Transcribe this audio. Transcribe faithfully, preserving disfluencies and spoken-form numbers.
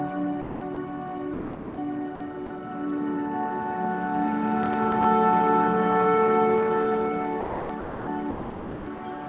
(no speech)